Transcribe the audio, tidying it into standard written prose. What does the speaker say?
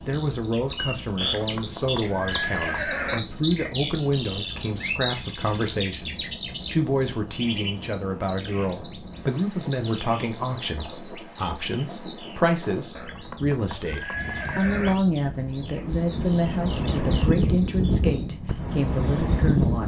There was a row of customers along the soda water counter, and through the open windows came scraps of conversation. Two boys were teasing each other about a girl. A group of men were talking auctions. Options, prices, real estate. On the long avenue that led from the house to the great entrance gate came the little colonel on